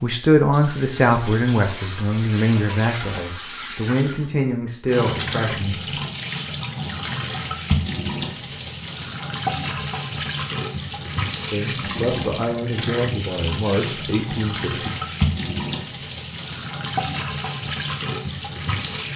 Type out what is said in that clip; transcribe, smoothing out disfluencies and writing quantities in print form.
We stood on to the southward and westward during the remainder of that day, the wind continuing still to freshen. Left the island of Zanzibar in March 1850.